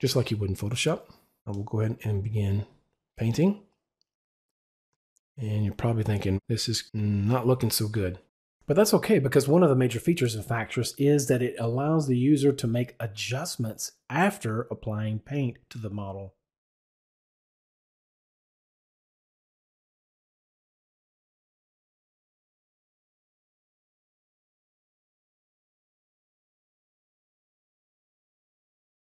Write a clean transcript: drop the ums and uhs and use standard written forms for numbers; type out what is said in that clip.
just like you would in Photoshop. I will go ahead and begin painting. And you're probably thinking, this is not looking so good. But that's okay, because one of the major features of Vectress is that it allows the user to make adjustments after applying paint to the model.